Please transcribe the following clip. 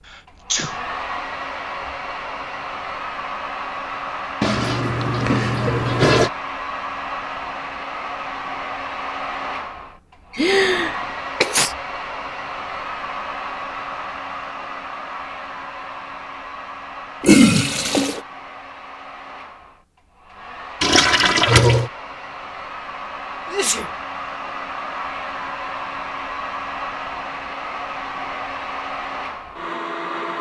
(no speech)